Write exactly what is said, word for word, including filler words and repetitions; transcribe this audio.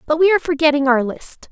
But we are forgetting our list.